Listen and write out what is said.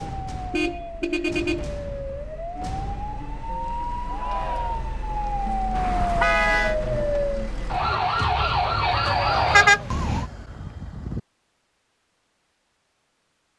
(no speech)